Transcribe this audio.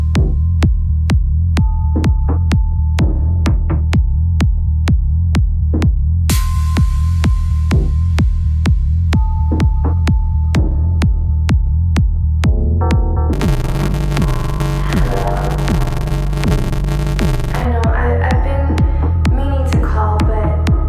(no speech)